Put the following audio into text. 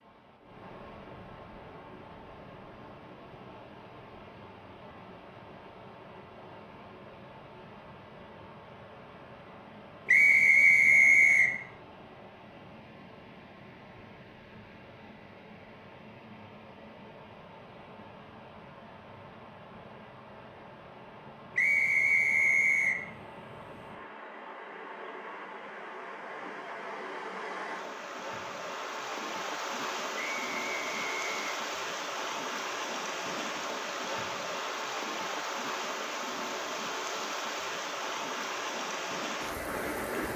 (no speech)